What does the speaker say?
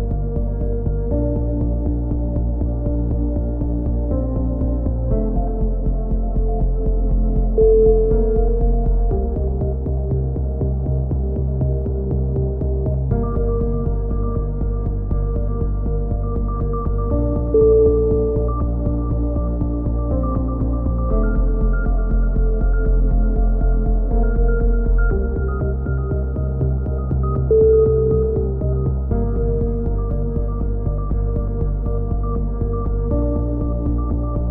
(no speech)